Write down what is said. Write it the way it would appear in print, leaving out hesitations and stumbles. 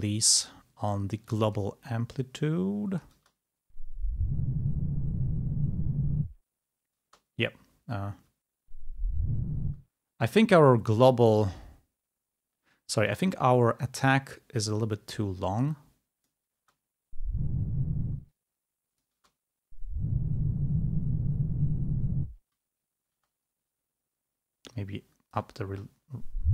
These on the global amplitude. Yep. I think our attack is a little bit too long. Maybe up the